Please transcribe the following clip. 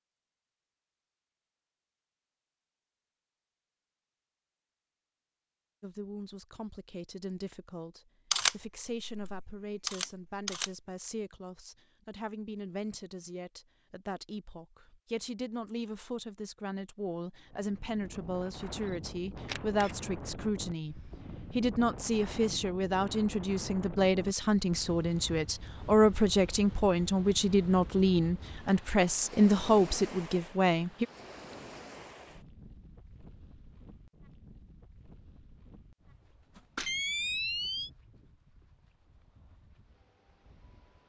Of the wounds was complicated and difficult, the fixation of apparatus and bandages by cerecloths not having been invented as yet at that epoch. Yet he did not leave a foot of this granite wall, as impenetrable as futurity, without strict scrutiny. He did not see a fissure without introducing the blade of his hunting sword into it, or a projecting point on which he did not lean and press in the hopes it would give way.